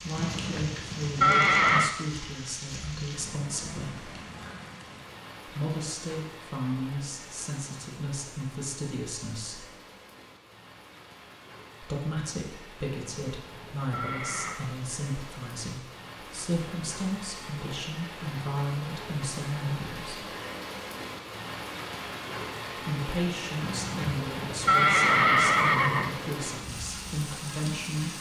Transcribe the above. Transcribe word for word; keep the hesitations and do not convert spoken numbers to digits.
Right-click for conspicuously and extensively. Modesty, fineness, sensitiveness and fastidiousness. Dogmatic, bigoted, libelous and unsympathizing. Circumstance, condition, environment and surroundings. Impatience, ignorance, restlessness and inclusiveness. Unconventional,